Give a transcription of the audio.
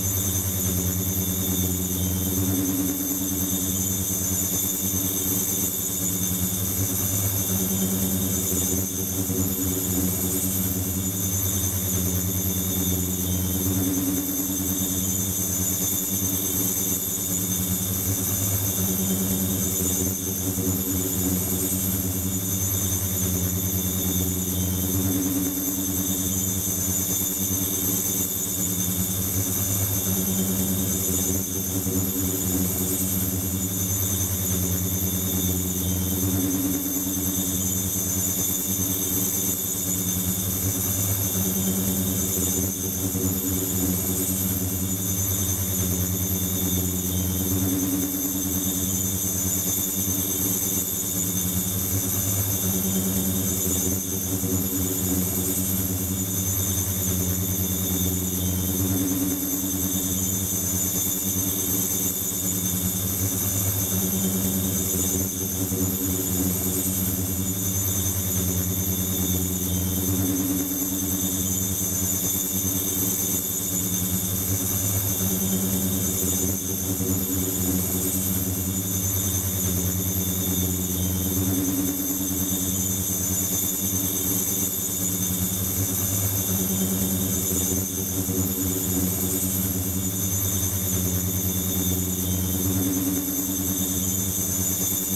(no speech)